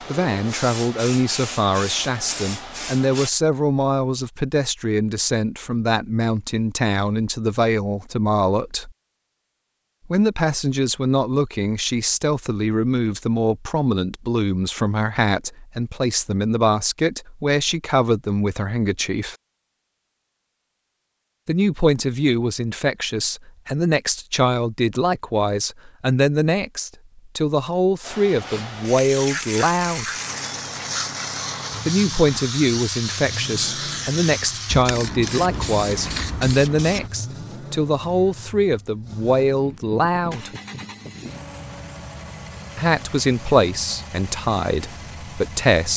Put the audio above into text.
The van travelled only so far as Shaston, and there were several miles of pedestrian descent from that mountain town into the Vale to Marlott. When the passengers were not looking, she stealthily removed the more prominent blooms from her hat and placed them in the basket, where she covered them with her handkerchief. The new point of view was infectious, and the next child did likewise, and then the next, till the whole three of them wailed loud. The new point of view was infectious, and the next child did likewise, and then the next, till the whole three of them wailed loud. Hat was in place and tied, but Tess,